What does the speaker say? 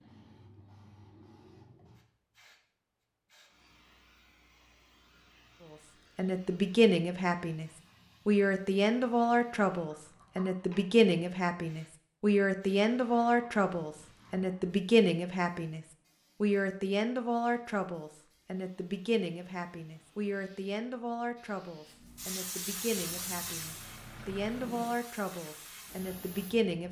And at the beginning of happiness. We are at the end of all our troubles, and at the beginning of happiness. We are at the end of all our troubles, and at the beginning of happiness. We are at the end of all our troubles, and at the beginning of happiness. We are at the end of all our troubles, and at the beginning of happiness. The end of all our troubles, and at the beginning of